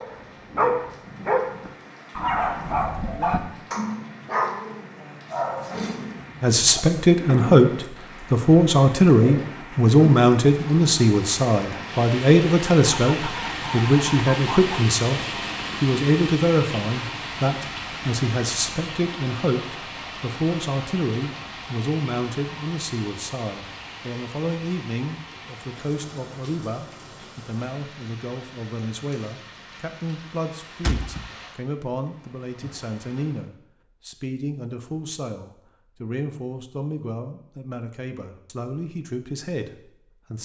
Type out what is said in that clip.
As suspected and hoped, the fort's artillery was all mounted on the seaward side. By the aid of a telescope with which he had equipped himself, he was able to verify that, as he had suspected and hoped, the fort's artillery was all mounted on the seaward side. But on the following evening, off the coast of Aruba, at the mouth of the Gulf of Venezuela, Captain Blood's fleet came upon the belated Santo Nino, speeding under full sail to reinforce Don Miguel at Maracaybo. Slowly he drooped his head, and